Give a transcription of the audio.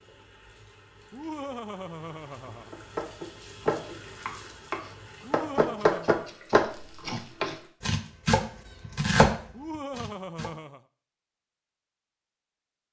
(no speech)